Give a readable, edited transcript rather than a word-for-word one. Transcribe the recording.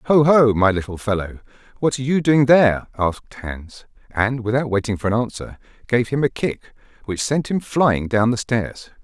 "Ho, ho, my little fellow, what are you doing there?" asked Hans, and, without waiting for an answer, gave him a kick, which sent him flying down the stairs.